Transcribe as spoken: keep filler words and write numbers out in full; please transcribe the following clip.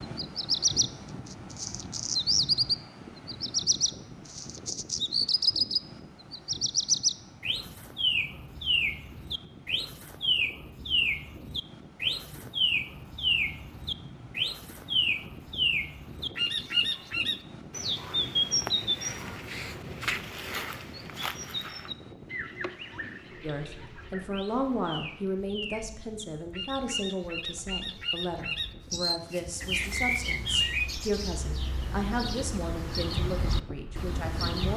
And for a long while he remained thus pensive and without a single word to say. The letter, whereof this was the substance. Dear cousin, I have this morning been to look at the breach, which I find more